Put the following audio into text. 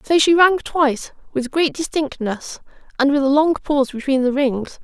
So she rang twice, with great distinctness, and with a long pause between the rings,